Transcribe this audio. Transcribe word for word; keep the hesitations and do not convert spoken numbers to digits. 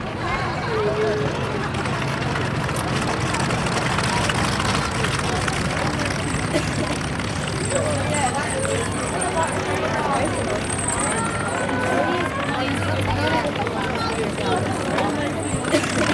(no speech)